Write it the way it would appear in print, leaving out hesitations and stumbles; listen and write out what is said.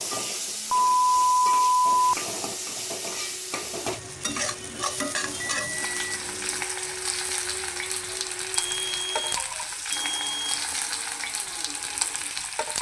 (no speech)